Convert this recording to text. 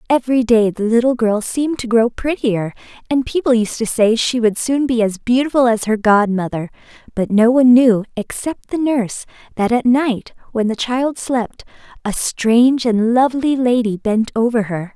Every day the little girl seemed to grow prettier, and people used to say she would soon be as beautiful as her godmother. But no one knew, except the nurse, that at night, when the child slept, a strange and lovely lady bent over her.